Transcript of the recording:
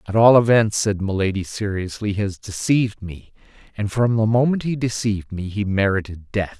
"At all events," said Milady seriously, "he has deceived me, and from the moment he deceived me he merited death.